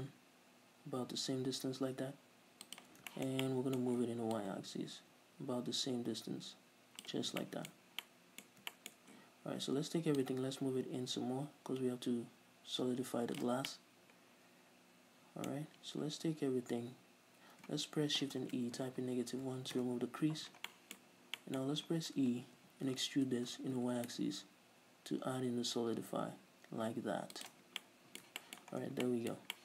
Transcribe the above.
about the same distance like that, and we're going to move it in the y-axis about the same distance, just like that. Alright, so let's take everything, let's move it in some more because we have to solidify the glass. Alright, so let's take everything, let's press Shift and E, type in -1 to remove the crease. And now let's press E and extrude this in the y-axis to add in the solidify like that. Alright, there we go.